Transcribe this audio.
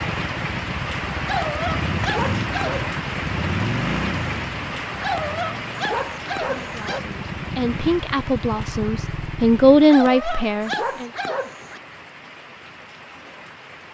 and pink apple blossoms and golden ripe pear